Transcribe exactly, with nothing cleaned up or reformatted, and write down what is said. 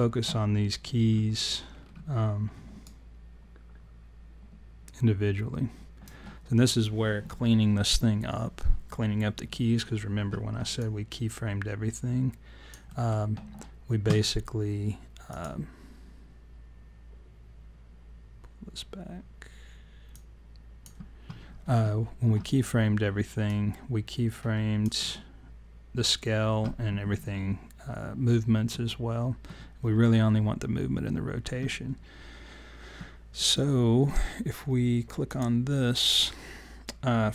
focus on these keys um, individually. And this is where cleaning this thing up, cleaning up the keys, because remember when I said we keyframed everything, um, we basically um, pull this back. Uh, when we keyframed everything, we keyframed the scale and everything, uh, movements as well. We really only want the movement and the rotation. So if we click on this, uh,